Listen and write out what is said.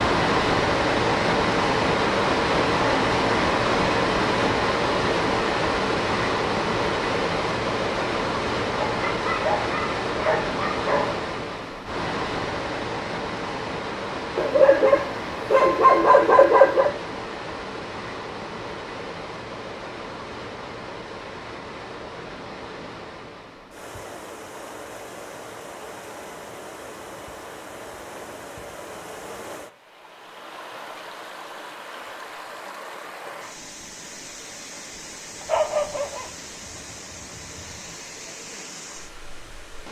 (no speech)